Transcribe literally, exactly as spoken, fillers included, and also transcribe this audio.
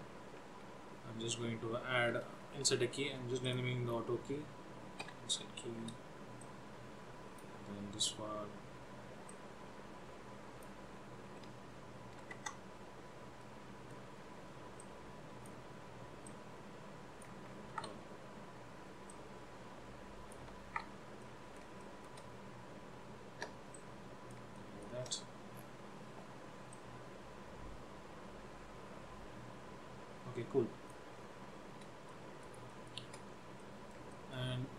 I'm just going to add insert a key. I'm just naming the auto key, insert key, then this one, okay, cool. And